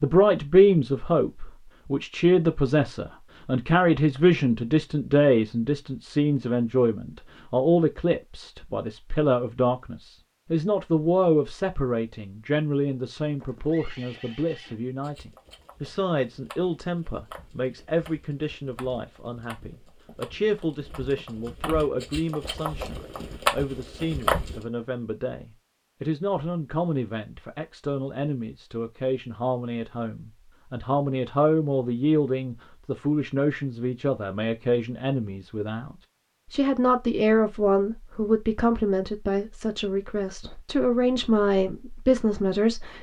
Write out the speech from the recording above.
The bright beams of hope, which cheered the possessor, and carried his vision to distant days and distant scenes of enjoyment, are all eclipsed by this pillar of darkness. Is not the woe of separating generally in the same proportion as the bliss of uniting? Besides, an ill temper makes every condition of life unhappy. A cheerful disposition will throw a gleam of sunshine over the scenery of a November day. It is not an uncommon event for external enemies to occasion harmony at home, and harmony at home, or the yielding to the foolish notions of each other, may occasion enemies without. She had not the air of one who would be complimented by such a request. To arrange my business matters,